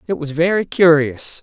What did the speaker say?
It was very curious.